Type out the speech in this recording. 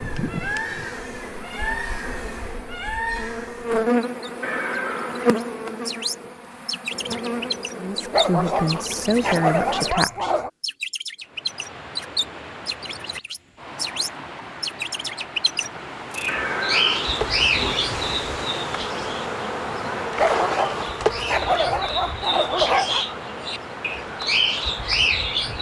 Who has been so very much attached.